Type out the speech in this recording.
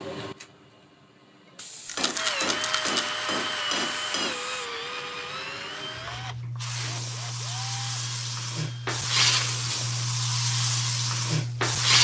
(no speech)